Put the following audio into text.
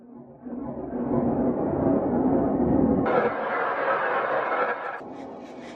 (no speech)